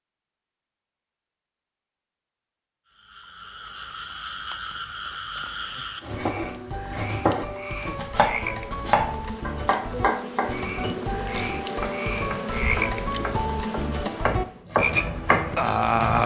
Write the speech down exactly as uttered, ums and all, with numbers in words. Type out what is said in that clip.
Ah.